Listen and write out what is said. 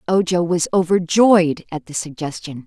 Ojo was overjoyed at the suggestion.